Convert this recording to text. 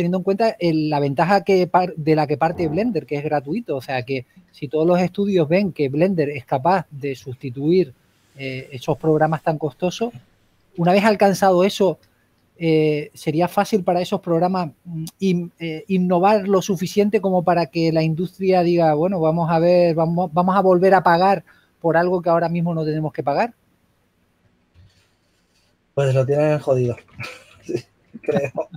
teniendo en cuenta la ventaja de la que parte Blender, que es gratuito. O sea que si todos los estudios ven que Blender es capaz de sustituir esos programas tan costosos, una vez alcanzado eso, sería fácil para esos programas innovar lo suficiente como para que la industria diga, bueno, vamos a volver a pagar por algo que ahora mismo no tenemos que pagar. Pues lo tienen jodido, sí, creo.